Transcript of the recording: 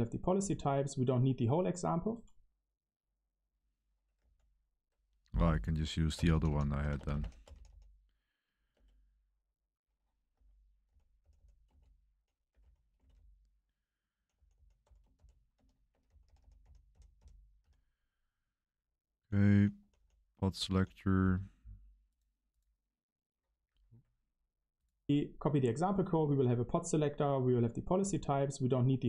have the policy types. We don't need the whole example. Well, I can just use the other one I had then. Okay, pod selector. We copy the example code. We will have a pod selector. We will have the policy types. We don't need the